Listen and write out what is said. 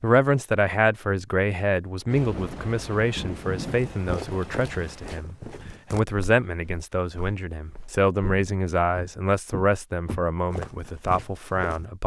The reverence that I had for his gray head was mingled with commiseration for his faith in those who were treacherous to him, and with resentment against those who injured him, seldom raising his eyes, unless to rest them for a moment with a thoughtful frown upon